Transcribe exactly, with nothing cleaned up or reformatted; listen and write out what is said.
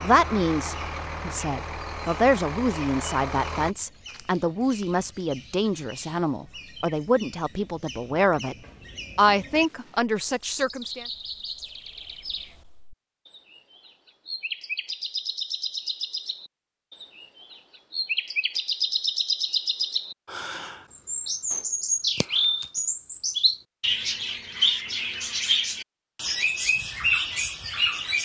That means, he said, that there's a woozy inside that fence, and the woozy must be a dangerous animal, or they wouldn't tell people to beware of it. I think under such circumstances...